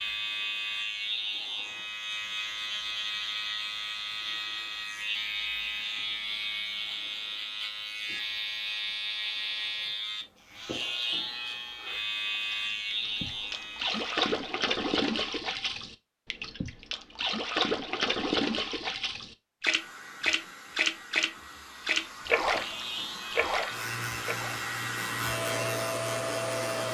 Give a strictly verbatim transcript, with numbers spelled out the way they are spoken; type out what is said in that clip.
(no speech)